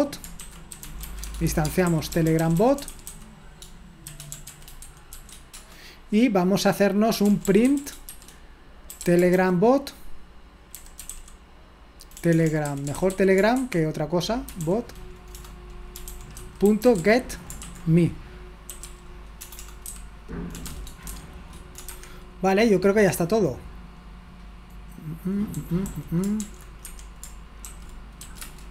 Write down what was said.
instanciamos Telegram Bot y vamos a hacernos un print Telegram Bot, Telegram, mejor Telegram que otra cosa, bot.getMe. Vale, yo creo que ya está todo.